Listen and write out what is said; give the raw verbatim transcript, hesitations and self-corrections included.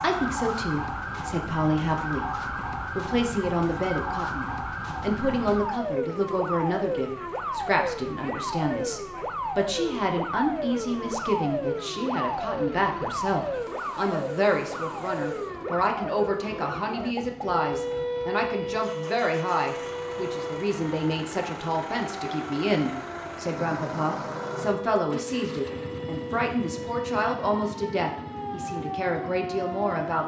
"I think so too," said Polly happily, replacing it on the bed at Cotton, and putting on the cover to look over another gift. Scraps didn't understand this, but she had an uneasy misgiving that she had a cotton back herself. "I'm a very swift runner, for I can overtake a honeybee as it flies, and I can jump very high, which is the reason they made such a tall fence to keep me in," said Grandpapa. "Some fellow has seized it and frightened this poor child almost to death. He seemed to care a great deal more about